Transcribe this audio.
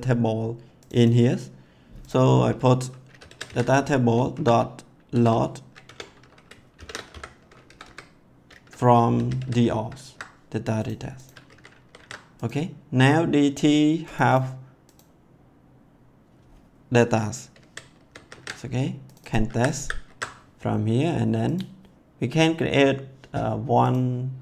table in here. So I put data table dot load from the auth data details. Okay, now DT have data. Okay, can test from here, and then we can create one